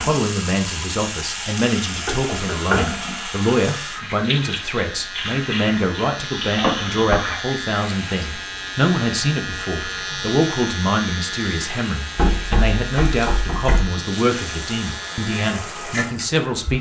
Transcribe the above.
Following the man to his office and managing to talk with him alone, the lawyer, by means of threats, made the man go right to the bank and draw out the whole $1,000 then. No one had seen it before. They all called to mind the mysterious hammering, and they had no doubt that the coffin was the work of the demon, Indiana, making several speeches